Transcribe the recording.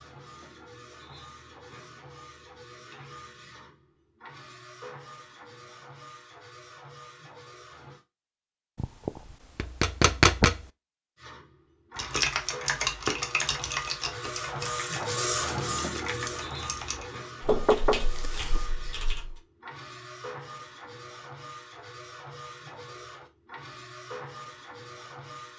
(no speech)